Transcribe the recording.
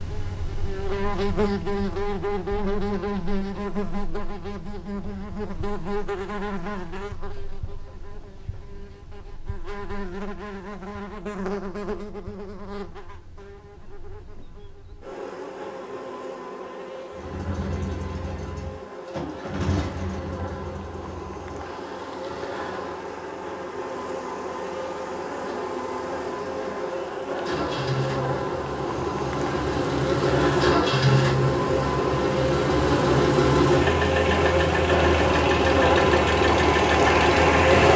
(no speech)